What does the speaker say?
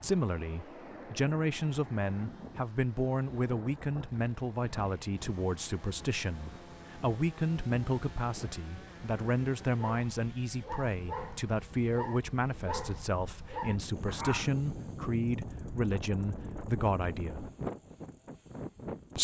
Similarly, generations of men have been born with a weakened mental vitality towards superstition, a weakened mental capacity that renders their minds an easy prey to that fear which manifests itself in superstition, creed, religion, the God idea.